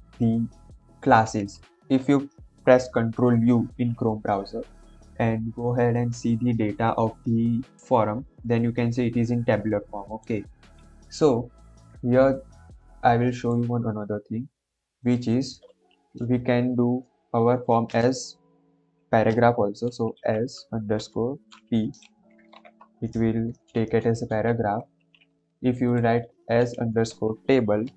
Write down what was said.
the classes. If you press Ctrl U in Chrome browser and go ahead and see the data of the forum, then you can see it is in tabular form. Okay, so here I will show you one another thing, which is we can do our form as paragraph also. So s_p, it will take it as a paragraph. If you write s_table,